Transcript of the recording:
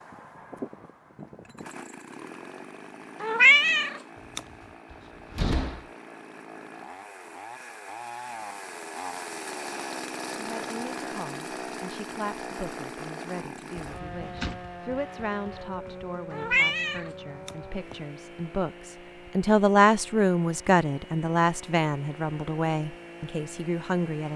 She clapped the book up and was ready to do what he wished. Through its round-topped doorway passed furniture and pictures and books, until the last room was gutted and the last van had rumbled away, in case he grew hungry at